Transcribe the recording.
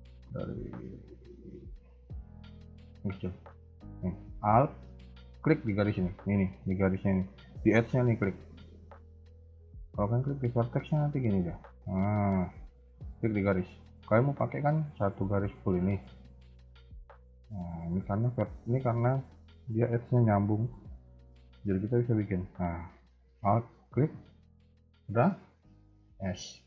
Alt, klik di garis ini di garisnya ini, di edge-nya nih klik. Kalau kalian klik di vertex-nya nanti gini deh. Nah, klik di garis. Kalian mau pakai kan satu garis full ini. Nah, ini karena dia edge-nya nyambung, jadi kita bisa bikin. Nah, alt klik, udah, S.